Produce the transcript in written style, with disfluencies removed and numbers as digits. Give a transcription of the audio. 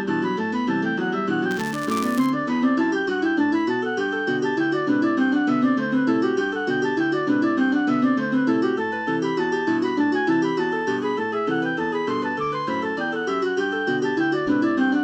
(no speech)